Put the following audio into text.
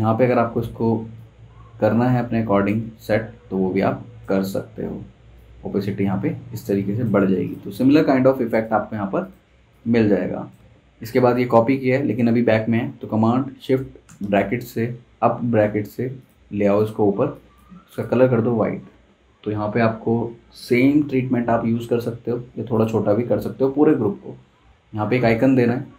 यहाँ पे अगर आपको इसको करना है अपने अकॉर्डिंग सेट तो वो भी आप कर सकते हो। ओपेसिटी यहाँ पे इस तरीके से बढ़ जाएगी, तो सिमिलर काइंड ऑफ इफेक्ट आपको यहाँ पर मिल जाएगा। इसके बाद ये कॉपी किया है लेकिन अभी बैक में है, तो कमांड शिफ्ट ब्रैकेट से अप ब्रैकेट से ले आओ इसको ऊपर, उसका कलर कर दो वाइट। तो यहाँ पे आपको सेम ट्रीटमेंट आप यूज़ कर सकते हो, ये थोड़ा छोटा भी कर सकते हो पूरे ग्रुप को। यहाँ पे एक आइकन देना है,